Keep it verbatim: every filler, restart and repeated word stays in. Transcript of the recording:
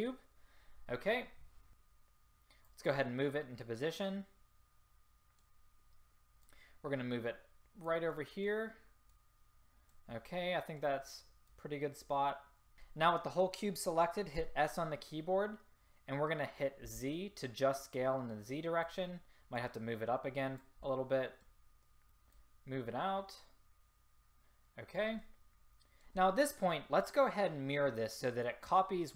cube. Okay. Let's go ahead and move it into position. We're going to move it right over here. Okay, I think that's a pretty good spot. Now with the whole cube selected, hit S on the keyboard, and we're going to hit Z to just scale in the Z direction. Might have to move it up again a little bit. Move it out. Okay. Now at this point, let's go ahead and mirror this so that it copies